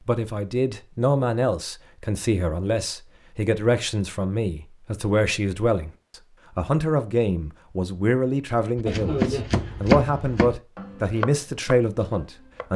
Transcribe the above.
But if I did, no man else can see her unless he get directions from me as to where she is dwelling. A hunter of game was wearily travelling the hills, and what happened but that he missed the trail of the hunt,